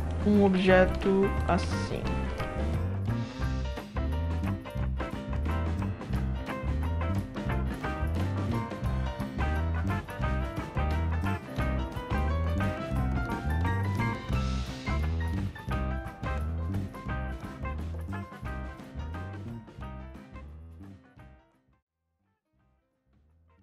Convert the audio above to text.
um objeto assim.